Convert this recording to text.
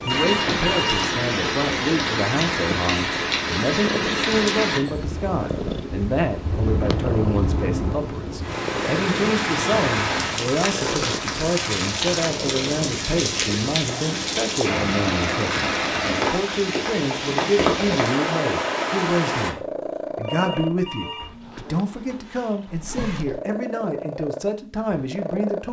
He raised the parachute carrying the front leap of the house so high that nothing could be seen above him but the sky, and that only by turning one's face upwards. Having finished the song, Ieyasu took his departure and set out at a rounder pace than might have been expected of a man in cooking. And the poor prince with a good evening away. He raised him. And God be with you. But don't forget to come and sing here every night until such a time as you bring the